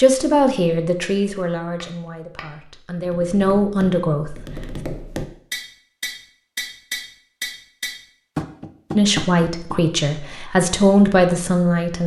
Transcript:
Just about here, the trees were large and wide apart, and there was no undergrowth. White creature, as toned by the sunlight and